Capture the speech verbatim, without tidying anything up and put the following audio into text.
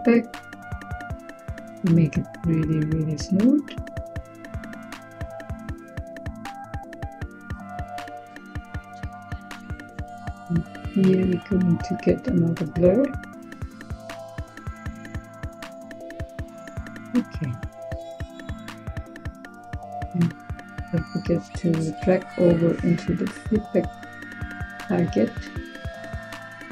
pick, make it really really smooth. Here we're going to get another blur. Okay. And don't forget to drag over into the feedback target.